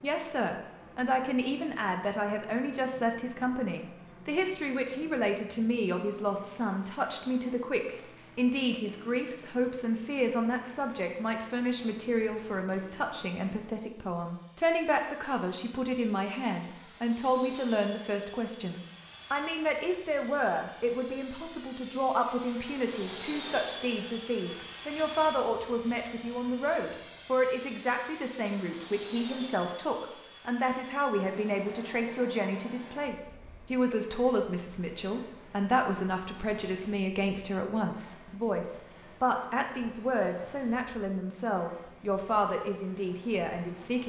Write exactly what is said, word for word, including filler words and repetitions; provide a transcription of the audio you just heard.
Yes, sir, and I can even add that I have only just left his company. The history which he related to me of his lost son touched me to the quick. Indeed, his griefs, hopes, and fears on that subject might furnish material for a most touching and pathetic poem. Turning back the cover, she put it in my hand and told me to learn the first question. I mean that if there were, it would be impossible to draw up with impunity two such deeds as these. Then your father ought to have met with you on the road, for it is exactly the same route which he himself took, and that is how we have been able to trace your journey to this place. He was as tall as Missus Mitchell, and that was enough to prejudice me against her at once. His voice. But at these words, so natural in themselves, your father is indeed here and is seeking